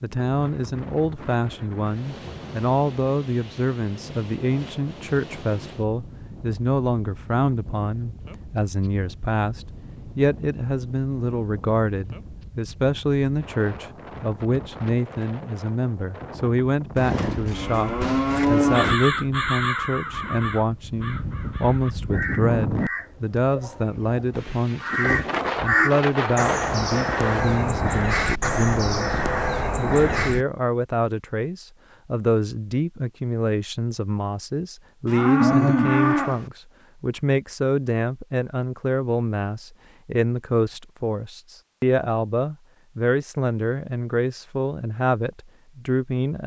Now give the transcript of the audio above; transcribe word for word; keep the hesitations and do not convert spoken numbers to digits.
The town is an old-fashioned one, and although the observance of the ancient church festival is no longer frowned upon, as in years past, yet it has been little regarded, especially in the church of which Nathan is a member. So he went back to his shop, and sat looking upon the church, and watching, almost with dread, the doves that lighted upon its roof, and fluttered about and beat their wings against its windows. The woods here are without a trace of those deep accumulations of mosses, leaves, and decaying trunks, which make so damp and unclearable mass in the coast forests. Via Alba, very slender and graceful in habit, drooping